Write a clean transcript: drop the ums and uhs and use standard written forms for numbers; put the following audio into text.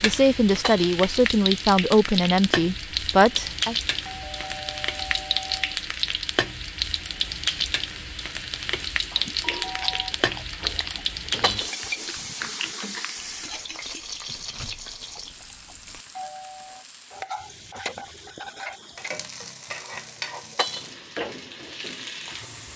The safe in the study was certainly found open and empty, but